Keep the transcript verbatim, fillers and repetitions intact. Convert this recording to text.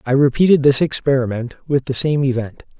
I repeated this experiment with the same event.